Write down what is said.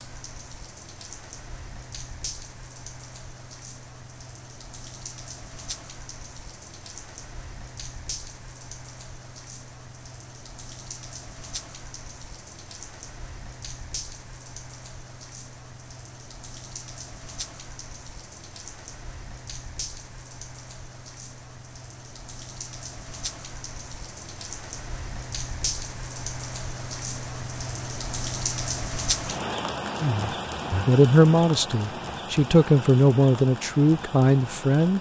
But in her modesty, she took him for no more than a true, kind friend